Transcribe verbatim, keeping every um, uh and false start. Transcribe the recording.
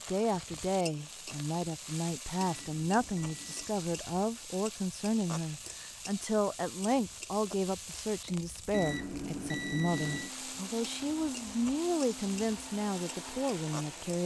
Day after day, and night after night passed, and nothing was discovered of or concerning her, until at length all gave up the search in despair, except the mother, although she was nearly convinced now that the poor woman had carried